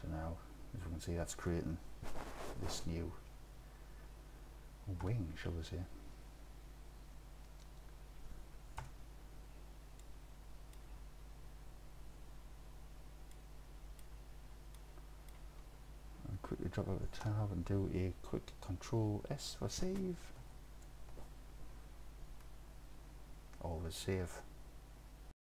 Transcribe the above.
So now, as we can see, that's creating this new wing, shall we say. Quickly drop out the tab and do a quick Control S for save. Always save.